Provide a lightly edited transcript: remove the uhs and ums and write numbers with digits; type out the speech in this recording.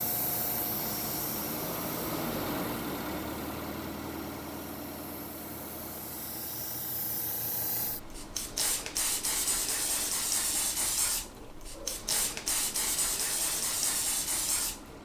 (no speech)